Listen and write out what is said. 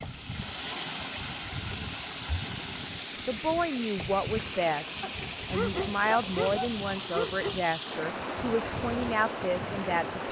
The boy knew what was best, and he smiled more than once over at Jasper, who was pointing out this and that to